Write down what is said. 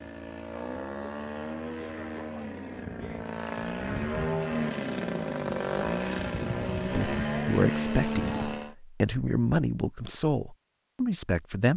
who are expecting you, and whom your money will console. In respect for them,